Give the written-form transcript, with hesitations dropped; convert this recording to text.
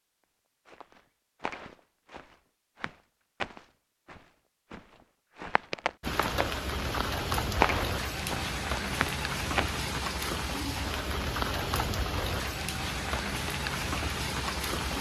(no speech)